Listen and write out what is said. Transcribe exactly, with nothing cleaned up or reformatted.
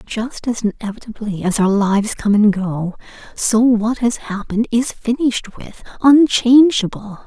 Just as inevitably as our lives come and go, so what has happened is finished with, unchangeable.